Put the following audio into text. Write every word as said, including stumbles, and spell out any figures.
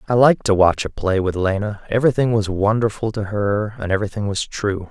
I liked to watch a play with Lena. Everything was wonderful to her, and everything was true.